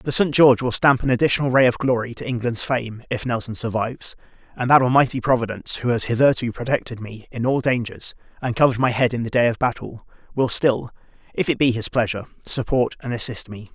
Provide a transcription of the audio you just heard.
The St George will stamp an additional ray of glory to England's fame if Nelson survives, and that Almighty Providence, who has hitherto protected me in all dangers and covered my head in the day of battle, will still, if it be his pleasure, support and assist me.